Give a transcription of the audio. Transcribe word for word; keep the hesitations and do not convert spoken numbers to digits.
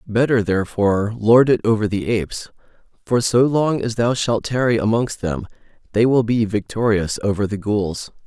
Better therefore lord it over the apes, for so long as thou shalt tarry amongst them, they will be victorious over the ghouls.